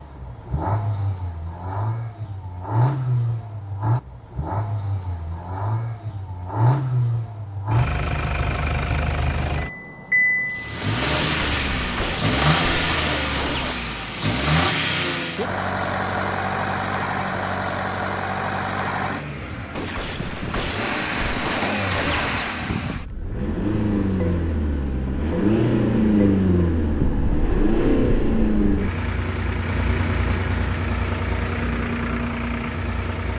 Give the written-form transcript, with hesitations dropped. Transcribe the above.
(no speech)